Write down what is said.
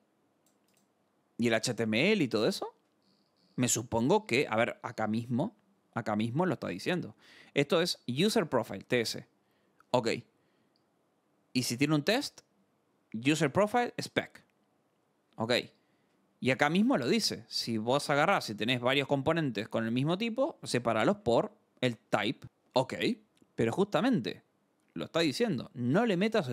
¿Y el HTML y todo eso? Me supongo que, a ver, acá mismo lo está diciendo. Esto es User Profile, TS. Ok. Y si tiene un test, User Profile, Spec. Ok. Y acá mismo lo dice. Si vos agarrás y tenés varios componentes con el mismo tipo, separalos por el type. Ok. Pero justamente lo está diciendo. No le metas